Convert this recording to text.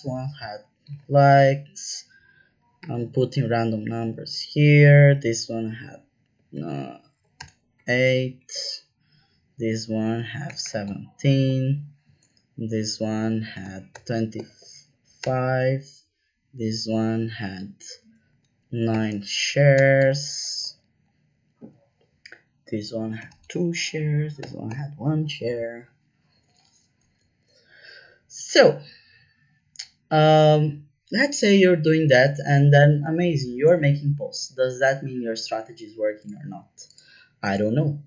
one had likes. I'm putting random numbers here. This one had 8. This one had 17. This one had 25. This one had 9 shares. This one had 2 shares. This one had 1 share. So let's say you're doing that, and then amazing, you're making posts. Does that mean your strategy is working or not? I don't know.